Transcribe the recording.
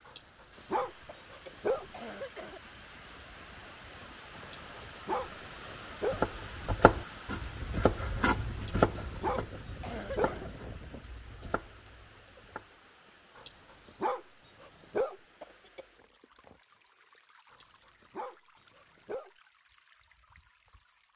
(no speech)